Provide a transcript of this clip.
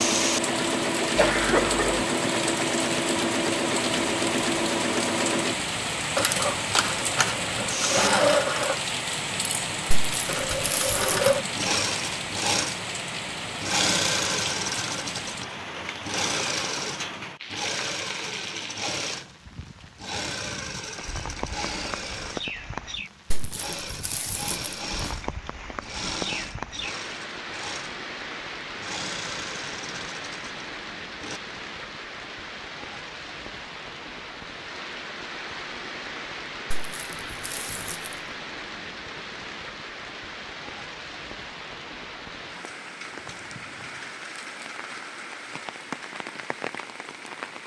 (no speech)